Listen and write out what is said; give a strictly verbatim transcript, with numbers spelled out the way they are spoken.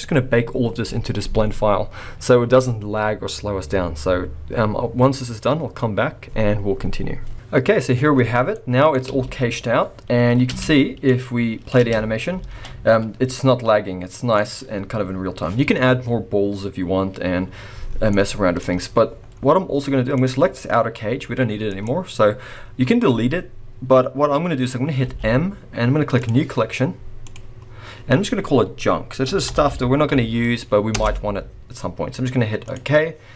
just going to bake all of this into this blend file so it doesn't lag or slow us down. So um, once this is done, I'll come back and we'll continue. Okay, so here we have it. Now it's all cached out, and you can see if we play the animation, um, it's not lagging. It's nice and kind of in real time. You can add more balls if you want and uh, mess around with things. But what I'm also going to do, I'm going to select this outer cage. We don't need it anymore, so you can delete it. But what I'm going to do is I'm going to hit M, and I'm going to click New Collection. And I'm just going to call it junk. So this is stuff that we're not going to use, but we might want it at some point. So I'm just going to hit OK.